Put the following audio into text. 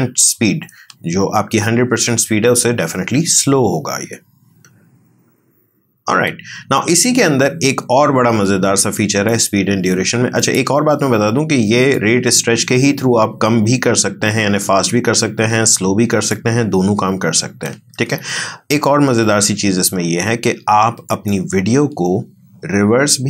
Speed, जो आपकी 100% speed है उससे डेफिनेटली स्लो होगा ये। ऑलराइट, नाउ इसी के अंदर एक और बड़ा मज़ेदार सा फीचर है स्पीड एंड ड्यूरेशन में। अच्छा, एक और बात मैं बता दूं कि ये रेट स्ट्रेच के ही थ्रू आप कम भी कर सकते हैं, यानी फास्ट भी कर सकते हैं, स्लो भी कर सकते हैं, दोनों काम कर सकते हैं, ठीक है। एक और मज़ेदार सी चीज़ इसमें यह है कि आप अपनी वीडियो को रिवर्स